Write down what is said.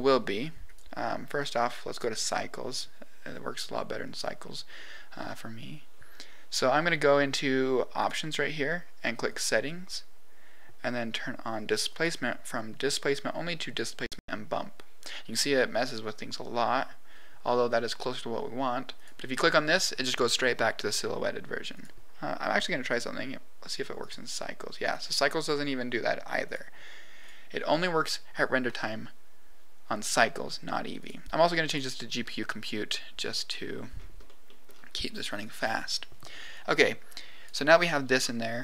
will be, first off, let's go to cycles. It works a lot better in cycles for me. So I'm going to go into options right here and click settings, and then turn on displacement from displacement only to displacement and bump. You can see it messes with things a lot, although that is closer to what we want. But if you click on this, it just goes straight back to the silhouetted version. I'm actually going to try something. Let's see if it works in cycles. Yeah, so cycles doesn't even do that either. It only works at render time on cycles, not Eevee. I'm also going to change this to GPU compute just to keep this running fast. Okay, so now we have this in there.